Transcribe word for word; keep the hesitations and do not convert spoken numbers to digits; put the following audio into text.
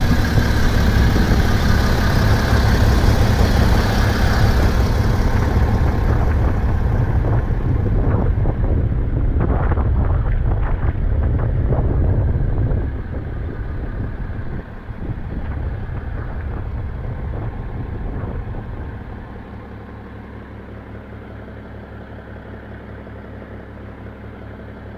(no speech)